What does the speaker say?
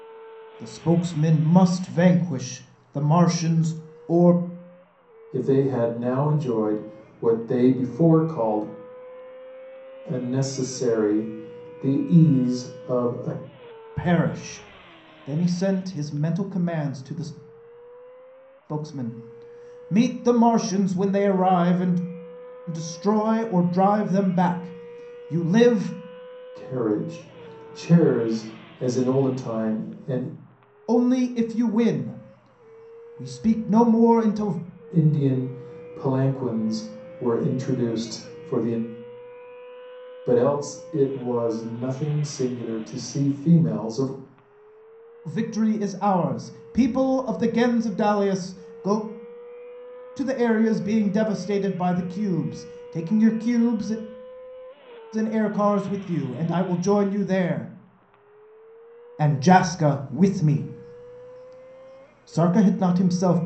The spokesman must vanquish the Martians, or... If they had now enjoyed what they before called unnecessary, the ease of a perish. Then he sent his mental commands to the spokesman. Meet the Martians when they arrive and destroy or drive them back. You live... Carriage, chairs, as in olden time, and... Only if you win. We speak no more until... Indian palanquins were introduced for the... But else it was nothing singular to see females of... Victory is ours. People of the Gens of Dalius, go to the areas being devastated by the cubes, taking your cubes and air cars with you, and I will join you there. And Jaska with me. Sarka had not himself